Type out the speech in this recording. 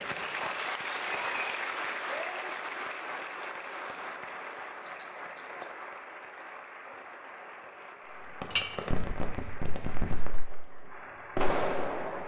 (no speech)